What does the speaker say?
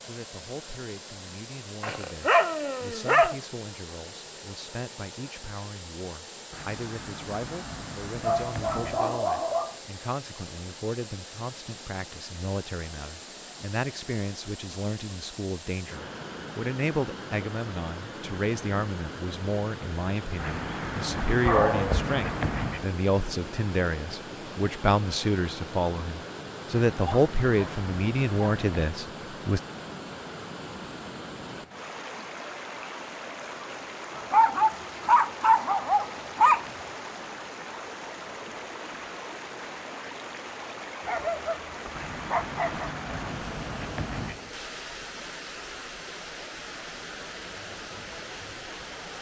throughout the whole period from the Median War to this, with some peaceful intervals, was spent by each power in war, either with its rival or with its own negotiable ally, and consequently afforded them constant practice in military matters, and that experience which is learnt in the school of danger. What enabled Agamemnon to raise the armament was more, in my opinion, his superiority in strength than the oaths of Tyndareus, which bound the suitors to follow him. So that the whole period from the Median War to this was